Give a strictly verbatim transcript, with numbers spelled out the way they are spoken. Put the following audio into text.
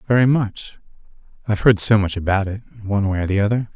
Very much. I've heard so much about it, one way or the other.